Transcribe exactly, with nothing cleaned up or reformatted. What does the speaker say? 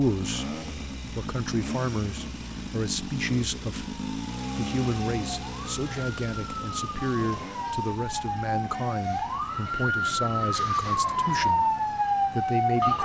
Moors, or country farmers, are a species of the human race so gigantic and superior to the rest of mankind in point of size and constitution that they may be